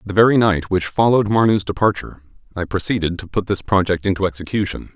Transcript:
The very night which followed Marnu's departure, I proceeded to put this project into execution.